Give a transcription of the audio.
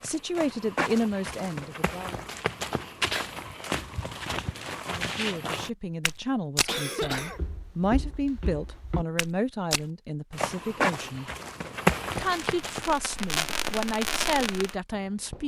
Situated at the innermost end of the dial. The view of the shipping in the Channel was concerned, might have been built on a remote island in the Pacific Ocean. Can't you trust me when I tell you that I am speaking?